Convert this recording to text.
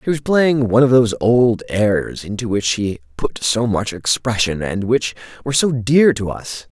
He was playing one of those old airs into which he put so much expression and which were so dear to us.